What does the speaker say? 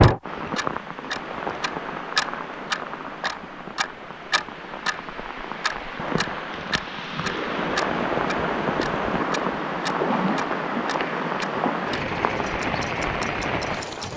(no speech)